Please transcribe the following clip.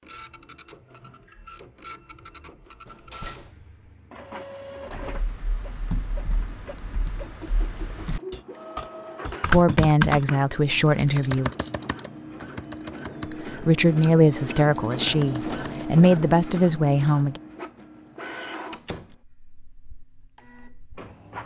Boy band exiled to a short interview. Richard nearly as hysterical as she, and made the best of his way home again.